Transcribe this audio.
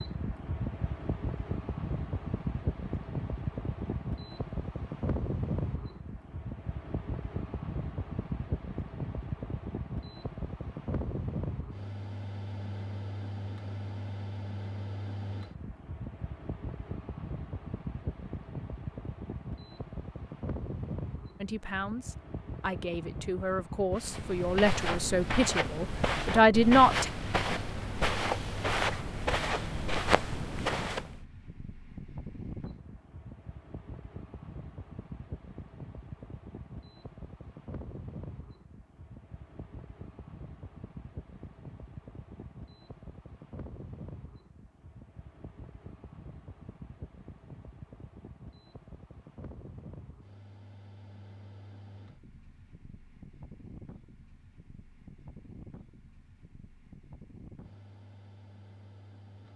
£20. I gave it to her, of course, for your letter was so pitiable, but I did not...